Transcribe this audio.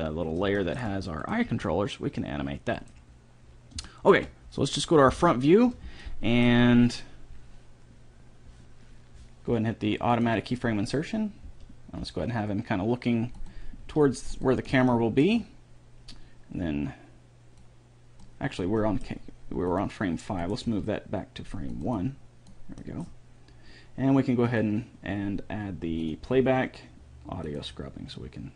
little layer that has our eye controllers, we can animate that. Okay, so let's just go to our front view and go ahead and hit the automatic keyframe insertion. Let's go ahead and have him kind of looking towards where the camera will be. And then, actually, we're on frame 5. Let's move that back to frame 1. There we go. And we can go ahead and add the playback audio scrubbing, so we can